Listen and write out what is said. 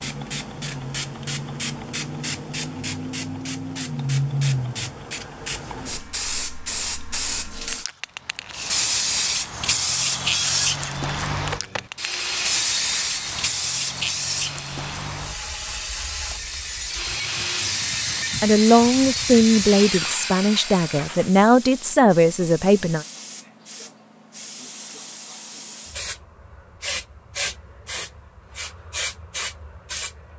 and a long, thin-bladed Spanish dagger that now did service as a paper knife.